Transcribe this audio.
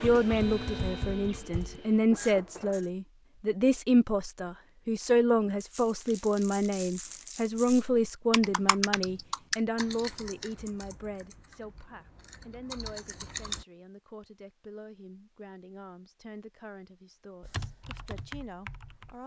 The old man looked at her for an instant, and then said slowly, "That this impostor, who so long has falsely borne my name, has wrongfully squandered my money, and unlawfully eaten my bread, shall pack." And then the noise of the sentry on the quarter-deck below him, grounding arms, turned the current of his thoughts. "If Braccino,